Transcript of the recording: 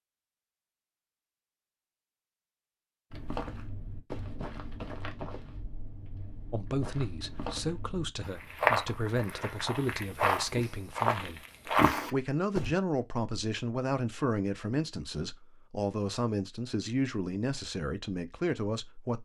On both knees, so close to her as to prevent the possibility of her escaping from him. We can know the general proposition without inferring it from instances, although some instance is usually necessary to make clear to us what